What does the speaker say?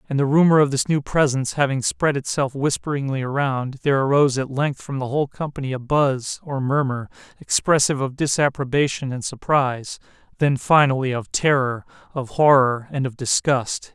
and the rumor of this new presence having spread itself whisperingly around, there arose at length from the whole company a buzz or murmur, expressive of disapprobation and surprise, then finally of terror, of horror, and of disgust.